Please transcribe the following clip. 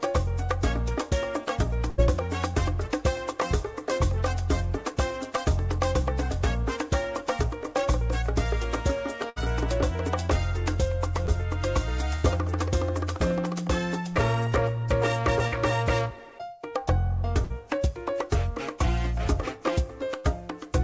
(no speech)